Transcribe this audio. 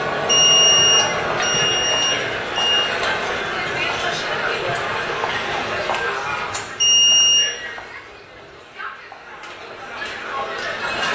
(no speech)